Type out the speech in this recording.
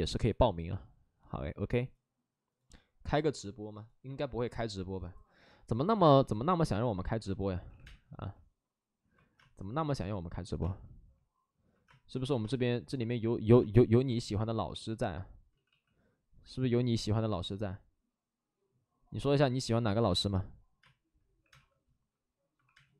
也是可以报名啊。好 ，OK， 开个直播吗？应该不会开直播吧？怎么那么想让我们开直播呀？啊，怎么那么想让我们开直播？是不是我们这里面有你喜欢的老师在啊？是不是有你喜欢的老师在？你说一下你喜欢哪个老师吗？